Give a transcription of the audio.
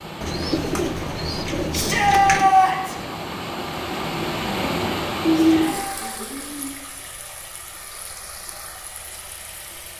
(no speech)